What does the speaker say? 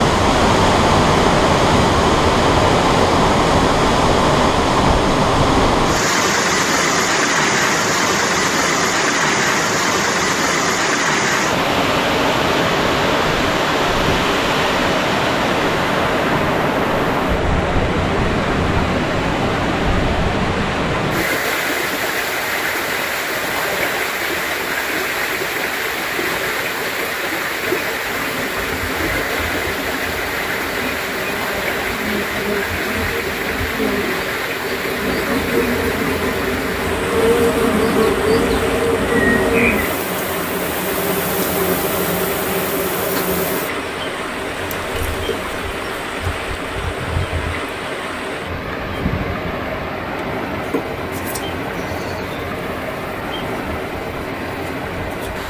(no speech)